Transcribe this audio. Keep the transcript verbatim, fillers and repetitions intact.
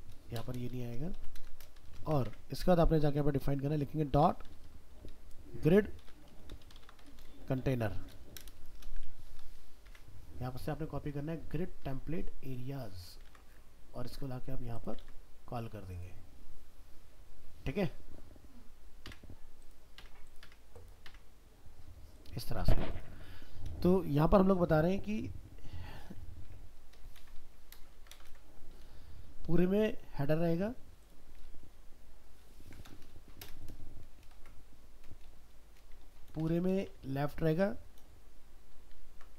यहाँ पर ये नहीं आएगा। और इसके बाद आपने जाके यहाँ पर डिफाइन करना है, लिखेंगे डॉट ग्रिड कंटेनर। यहाँ पर से आपने कॉपी करना है ग्रिड टेम्पलेट एरियाज और इसको लाके आप यहाँ पर कॉल कर देंगे। ठीक है, इस तरह से। तो यहाँ पर हम लोग बता रहे हैं कि पूरे में हेडर रहेगा, पूरे में लेफ्ट रहेगा,